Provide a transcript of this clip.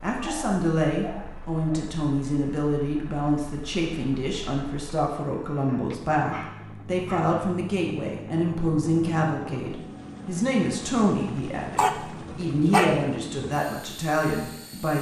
After some delay, owing to Tony's inability to balance the chafing dish on Cristoforo Colombo's back, they filed from the gateway, an imposing cavalcade. His name is Tony, he added. Even he had understood that much Italian.